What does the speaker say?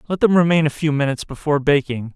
Let them remain a few minutes before baking.